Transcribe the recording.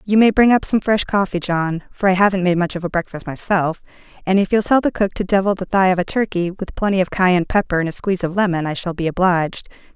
You may bring up some fresh coffee, John, for I haven't made much of a breakfast myself, and if you'll tell the cook to devil the thigh of a turkey with plenty of cayenne pepper and a squeeze of lemon, I shall be obliged.